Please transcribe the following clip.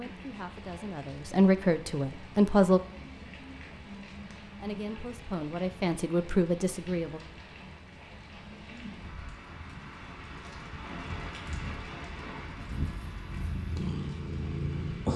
Went through half a dozen others, and recurred to it, and puzzled, and again postponed what I fancied would prove a disagreeable.